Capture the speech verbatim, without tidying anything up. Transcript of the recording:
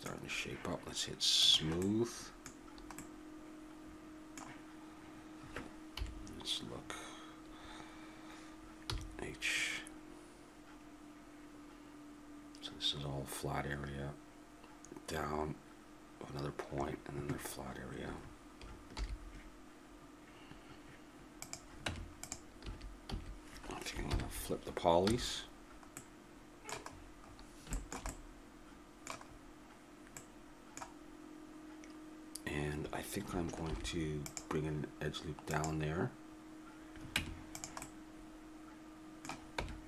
Starting to shape up. Let's hit smooth. Let's look. H. So this is all flat area. Down another point and then their flat area. I think I'm going to flip the polys. And I think I'm going to bring an edge loop down there.